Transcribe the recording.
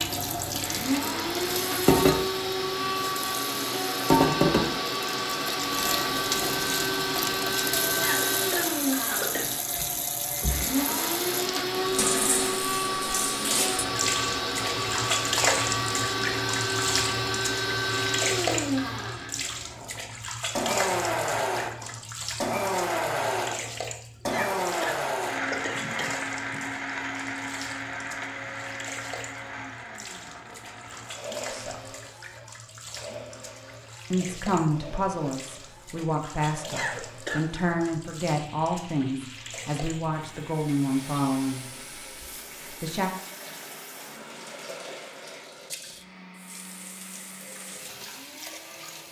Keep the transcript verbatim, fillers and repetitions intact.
Needs come to puzzle us, we walk faster, and turn and forget all things as we watch the golden one following. The shack.